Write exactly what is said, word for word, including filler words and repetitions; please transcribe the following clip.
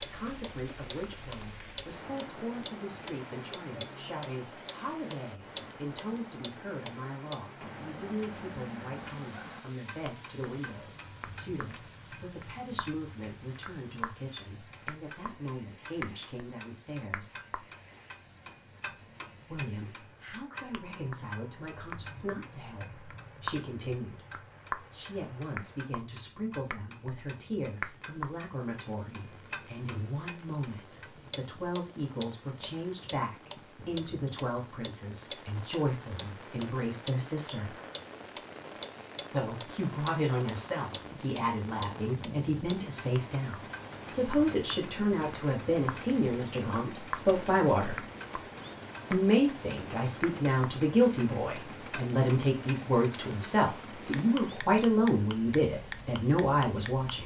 consequence of which was the school tore through the streets in triumph, shouting "Holiday" in tones to be heard a mile off, and bringing people in white helmets from their beds to the windows, hooting. With a pettish movement returned to her kitchen, and at that moment Hamish came downstairs. "William, how could I reconcile it to my conscience not to help?" she continued. She at once began to sprinkle them with her tears from the lachrymatory, and in one moment the twelve eagles were changed back into the twelve princes, and joyfully embraced their sister. "Though you brought it on yourself," he added, laughing, as he bent his face down. "Suppose it should turn out to have been a senior, Mister Gaunt," spoke Bywater. "You may think I speak now to the guilty boy, and let him take these words to himself, but you were quite alone when you did it, and no eye was watching.